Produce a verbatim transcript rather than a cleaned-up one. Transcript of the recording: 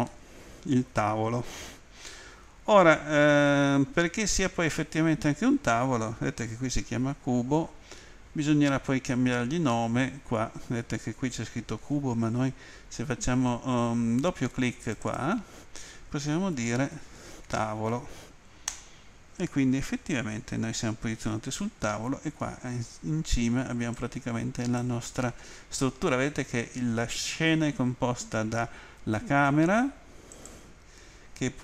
il tavolo. Ora, eh, perché sia poi effettivamente anche un tavolo, vedete che qui si chiama cubo, bisognerà poi cambiargli nome. Qua vedete che qui c'è scritto cubo, ma noi se facciamo um, doppio clic qua possiamo dire tavolo, e quindi effettivamente noi siamo posizionati sul tavolo, e qua in cima abbiamo praticamente la nostra struttura. Vedete che la scena è composta dalla camera, che